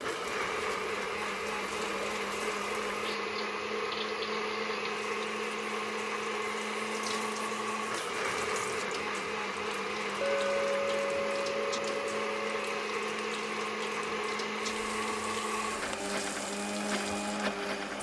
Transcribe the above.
(no speech)